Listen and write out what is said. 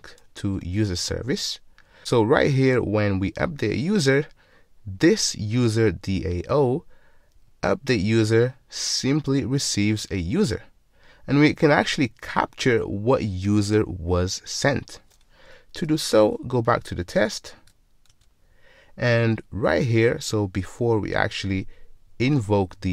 to user service. So right here, when we update user, this user DAO update user simply receives a user, and we can actually capture what user was sent. To do so, go back to the test, and right here, so before we actually invoke the